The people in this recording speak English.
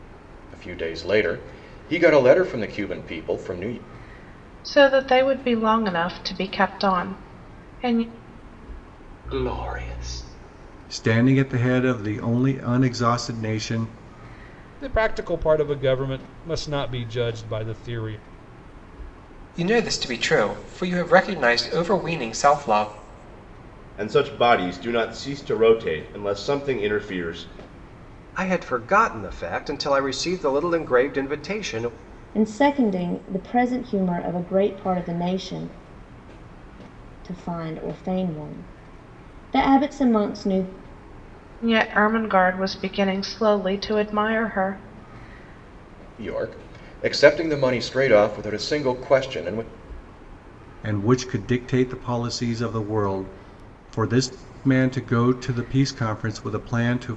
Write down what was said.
A few days later, he got a letter from the Cuban people from New York, so that they would be long enough to be kept on. And glorious. Standing at the head of the only unexhausted nation, the practical part of a government must not be judged by the theory. You know this to be true, for you have recognized overweening self-love. And such bodies do not cease to rotate unless something interferes. I had forgotten the fact until I received the little engraved invitation. And seconding the present humor of a great part of the nation, to find or feign one. The abbots and monks knew. Yet Ermengarde was beginning slowly to admire her. York, accepting the money straight off without a single question, and which could dictate the policies of the world, for this man to go to the peace conference with a plan to